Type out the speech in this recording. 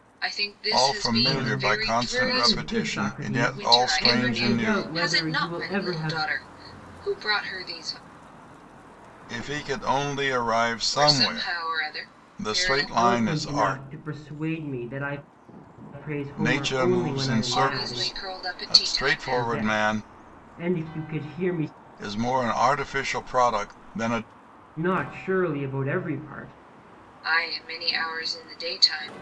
I think this all familiar by constant repetition, and yet all strange and new. Has it not been, little daughter? Who brought her these? If he could only arrive somewhere. Somehow or other. The straight line is art. To persuade me that I praise nature moves in circles. A straightforward man and if you could hear me is more an artificial product than a... Not surely about every part. I have many hours in the daytime.